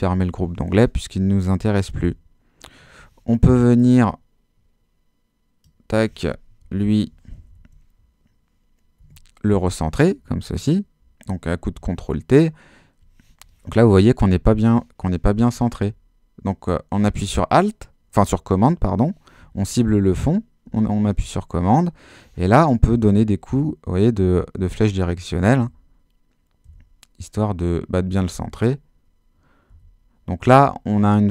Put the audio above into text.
fermer le groupe d'onglets puisqu'il ne nous intéresse plus. On peut venir, tac, lui, le recentrer, comme ceci. Donc à coup de CTRL-T. Donc là, vous voyez qu'on n'est pas bien centré. Donc on appuie sur Alt, enfin sur Commande, pardon. On cible le fond, on appuie sur Commande. Et là, on peut donner des coups, vous voyez, de flèche directionnelle, hein, histoire de bien le centrer. Donc là, on a une